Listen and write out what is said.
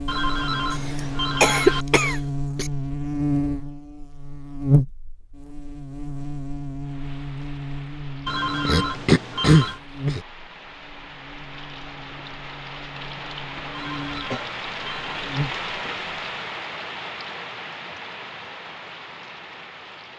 (no speech)